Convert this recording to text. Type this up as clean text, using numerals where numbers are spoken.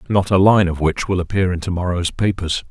not a line of which will appear in tomorrow's papers.